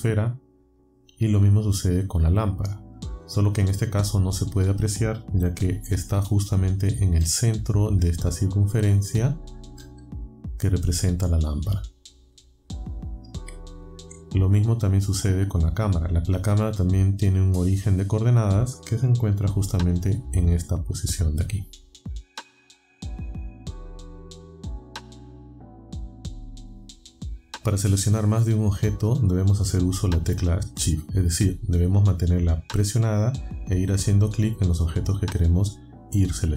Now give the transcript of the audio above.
esfera, y lo mismo sucede con la lámpara, solo que en este caso no se puede apreciar ya que está justamente en el centro de esta circunferencia que representa la lámpara. Lo mismo también sucede con la cámara. La cámara también tiene un origen de coordenadas que se encuentra justamente en esta posición de aquí. Para seleccionar más de un objeto debemos hacer uso de la tecla Shift, es decir, debemos mantenerla presionada e ir haciendo clic en los objetos que queremos ir seleccionando.